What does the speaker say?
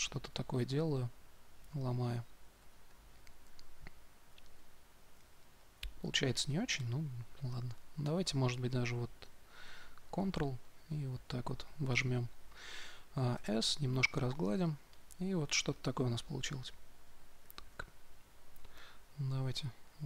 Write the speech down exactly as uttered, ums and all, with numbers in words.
что-то такое делаю, ломаю. Получается не очень, ну ладно. Давайте, может быть, даже вот Ctrl и вот так вот возьмем S, немножко разгладим, и вот что-то такое у нас получилось. Так. Давайте